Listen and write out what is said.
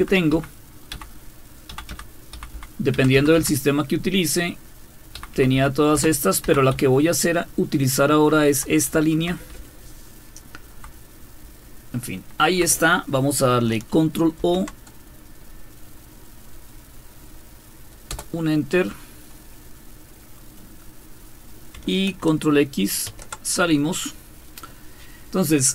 que tengo, dependiendo del sistema que utilice, tenía todas estas, pero la que voy a utilizar ahora es esta línea. En fin, ahí está. Vamos a darle control O, un enter y control X, salimos. Entonces